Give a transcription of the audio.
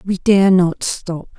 We dare not stop.